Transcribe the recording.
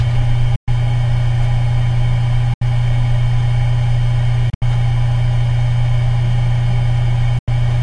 (no speech)